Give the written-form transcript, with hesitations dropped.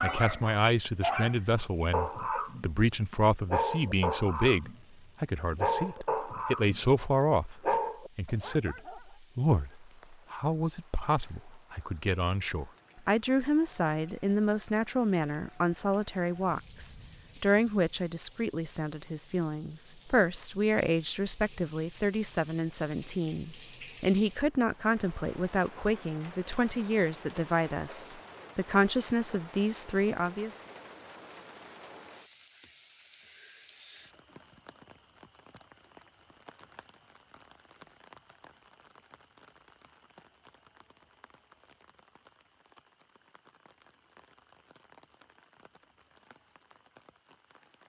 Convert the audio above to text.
I cast my eyes to the stranded vessel when, the breach and froth of the sea being so big, I could hardly see it. It lay so far off, and considered, Lord, how was it possible I could get on shore? I drew him aside in the most natural manner on solitary walks, during which I discreetly sounded his feelings. First, we are aged respectively 37 and 17, and he could not contemplate without quaking the 20 years that divide us. The consciousness of these three obvious